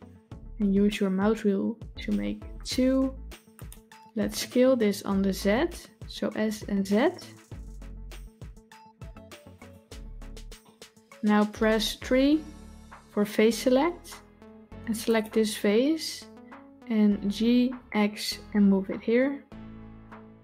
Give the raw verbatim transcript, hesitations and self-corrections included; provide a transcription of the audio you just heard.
and use your mouse wheel to make two. Let's scale this on the Z, so S and Z. Now press three for face select and select this face and G, X and move it here.